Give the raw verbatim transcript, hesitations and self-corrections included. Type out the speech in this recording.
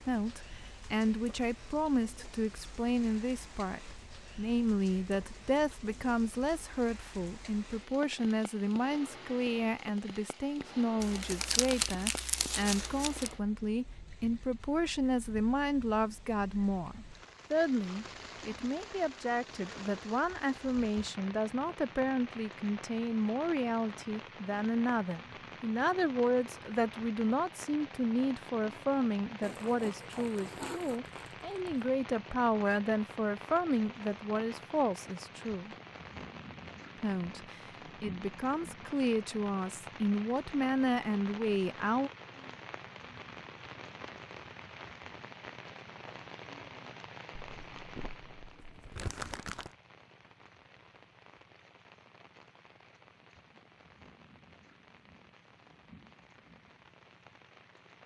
felt, and which I promised to explain in this part, namely that death becomes less hurtful in proportion as the mind's clear and distinct knowledge is greater, and consequently in proportion as the mind loves God more. Thirdly, it may be objected that one affirmation does not apparently contain more reality than another. In other words, that we do not seem to need for affirming that what is true is true any greater power than for affirming that what is false is true. Note: it becomes clear to us in what manner and way our